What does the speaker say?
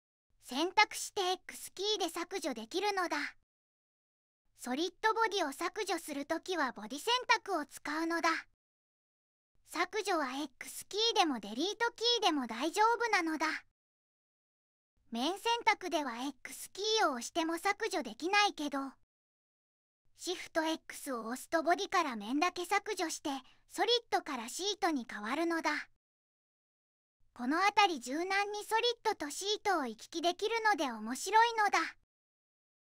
選択して X キーで削除できるのだ。ソリッドボディを削除するときはボディ選択を使うのだ。削除は X キーでもデリートキーでも大丈夫なのだ。面選択では X キーを押しても削除できないけど、シフト X を押すとボディから面だけ削除してソリッドからシートに変わるのだ。このあたり柔軟にソリッドとシートを行き来できるので面白いのだ。